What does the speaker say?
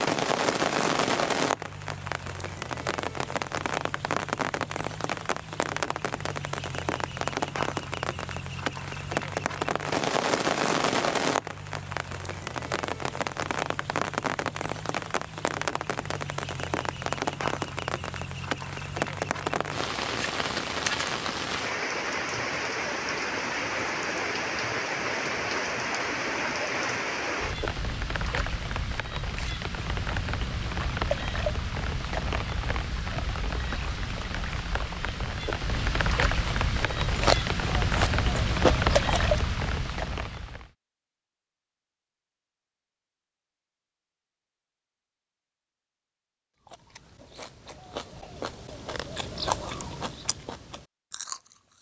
(no speech)